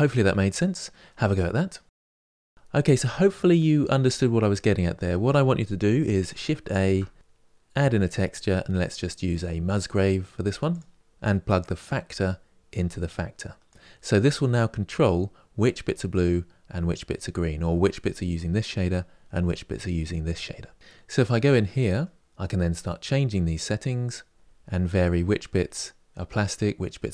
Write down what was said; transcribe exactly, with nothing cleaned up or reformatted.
Hopefully that made sense. Have a go at that. Okay, so hopefully you understood what I was getting at there. What I want you to do is Shift A, add in a texture, and let's just use a Musgrave for this one, and plug the factor into the factor. So this will now control which bits are blue and which bits are green, or which bits are using this shader and which bits are using this shader. So if I go in here, I can then start changing these settings and vary which bits are plastic, which bits